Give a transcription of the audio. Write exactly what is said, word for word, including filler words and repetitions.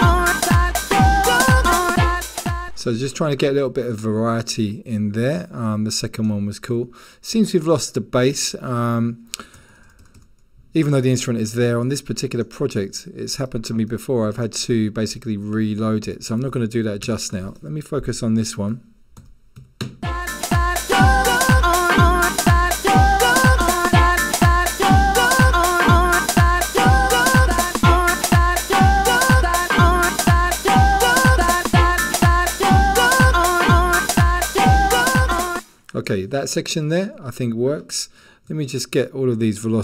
So just trying to get a little bit of variety in there. Um, the second one was cool. Seems we've lost the bass. Um, even though the instrument is there on this particular project, it's happened to me before. I've had to basically reload it. So I'm not going to do that just now. Let me focus on this one. Okay, that section there I think works. Let me just get all of these velocities.